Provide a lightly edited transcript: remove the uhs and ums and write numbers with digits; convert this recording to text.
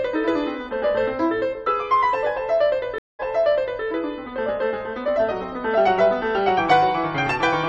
(no speech)